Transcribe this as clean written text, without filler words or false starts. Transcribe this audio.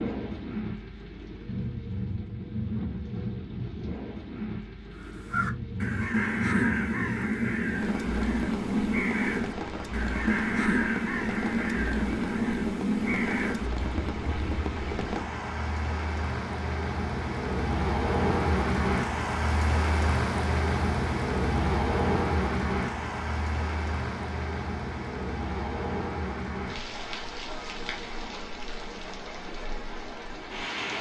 (no speech)